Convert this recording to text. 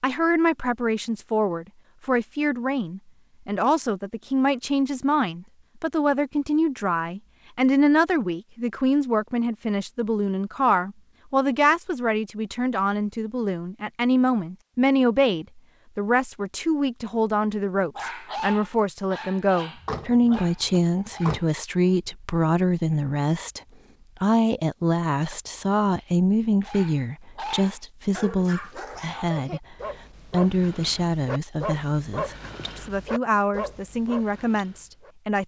I hurried my preparations forward, for I feared rain, and also that the king might change his mind. But the weather continued dry, and in another week the queen's workmen had finished the balloon and car, while the gas was ready to be turned on into the balloon at any moment. Many obeyed. The rest were too weak to hold on to the ropes, and were forced to let them go. Turning by chance into a street broader than the rest, I at last saw a moving figure just visible ahead, under the shadows of the houses. So a few hours the sinking recommenced, and I